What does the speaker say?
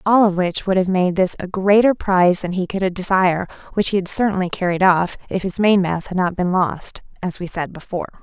all of which would have made this a greater prize than he could desire, which he had certainly carried off if his mainmast had not been lost, as we said before.